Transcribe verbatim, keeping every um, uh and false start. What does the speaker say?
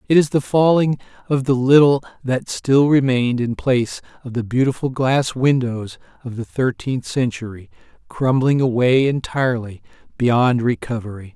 It is the falling of the little that still remained in place of the beautiful glass windows of the thirteenth century, crumbling away entirely beyond recovery.